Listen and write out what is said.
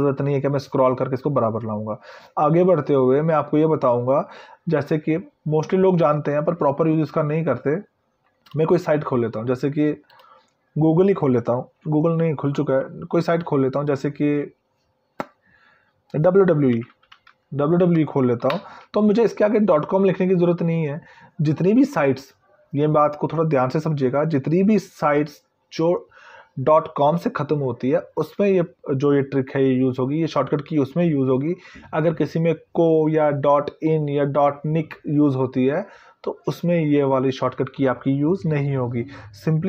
जरूरत नहीं है कि मैं स्क्रॉल करके इसको बराबर लाऊंगा। आगे बढ़ते हुए मैं आपको ये बताऊंगा, जैसे कि मोस्टली लोग जानते हैं पर प्रॉपर यूज इसका नहीं करते। मैं कोई साइट खोल लेता हूँ, जैसे कि गूगल ही खोल लेता हूँ, गूगल नहीं खुल चुका है, कोई साइट खोल लेता हूँ जैसे कि WWE खोल लेता हूँ। तो मुझे इसके आगे .com लिखने की ज़रूरत नहीं है। जितनी भी साइट्स, ये बात को थोड़ा ध्यान से समझिएगा, जितनी भी साइट्स जो .com से ख़त्म होती है उसमें ये ट्रिक है ये यूज़ होगी, ये शॉर्टकट की उसमें यूज़ होगी। अगर किसी में को या .in या .nic यूज़ होती है तो उसमें ये वाली शॉर्टकट की आपकी यूज़ नहीं होगी। सिंपली